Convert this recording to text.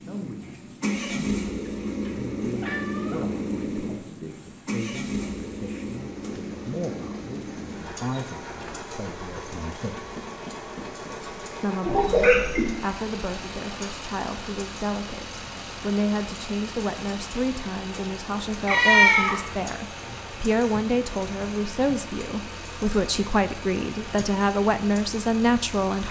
Language. Engage well positive behavior professional more public private phobia concept. Several times after the birth of their first child, who was delicate, when they had to change the wet nurse 3 times and Natasha fell ill from despair, Pierre one day told her of Rousseau's view, with which he quite agreed, that to have a wet nurse is unnatural and